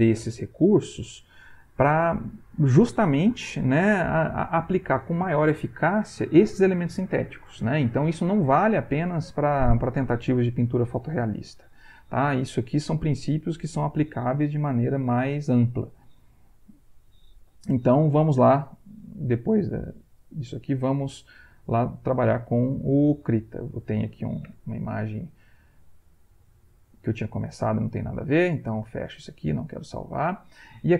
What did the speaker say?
esses recursos para justamente, né, aplicar com maior eficácia esses elementos sintéticos, né? Então isso não vale apenas para tentativas de pintura fotorrealista, tá? Isso aqui são princípios que são aplicáveis de maneira mais ampla. Então vamos lá, depois disso aqui, vamos lá trabalhar com o Krita. Eu tenho aqui uma imagem que eu tinha começado, não tem nada a ver, então eu fecho isso aqui, não quero salvar. E